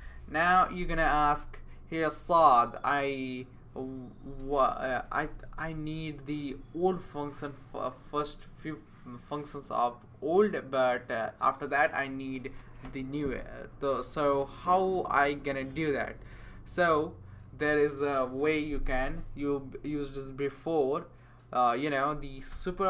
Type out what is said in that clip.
Now you're gonna ask, here, Saad, I need the old function for first few functions of old, but after that I need the new. So how I gonna do that? So there is a way you can. You used this before. The super